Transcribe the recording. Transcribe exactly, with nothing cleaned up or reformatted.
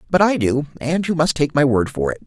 But I do, and you must take my word for it.